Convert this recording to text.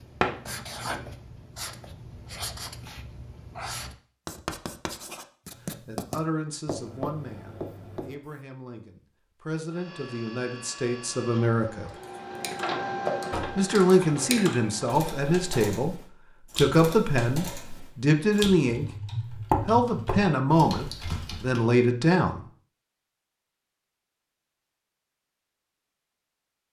The utterances of one man, Abraham Lincoln, President of the United States of America. Mr. Lincoln seated himself at his table, took up the pen, dipped it in the ink, held the pen a moment, then laid it down.